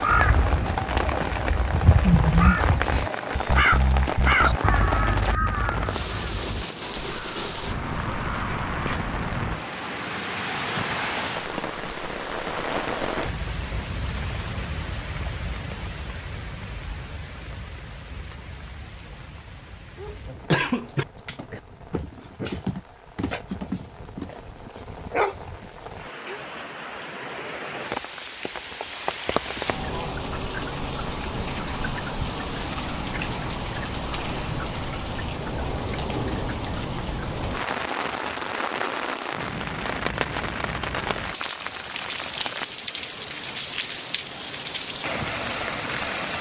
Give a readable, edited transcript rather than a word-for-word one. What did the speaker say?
(no speech)